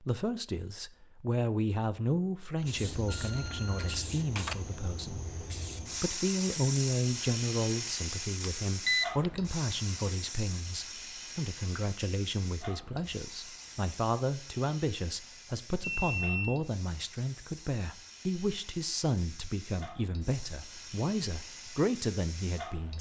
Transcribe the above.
The first is where we have no friendship or connection or esteem for the person, but feel only a general sympathy with him, or a compassion for his pains, and a congratulation with his pleasures. My father, too ambitious, has put upon me more than my strength could bear. He wished his son to become even better, wiser, greater than he had been.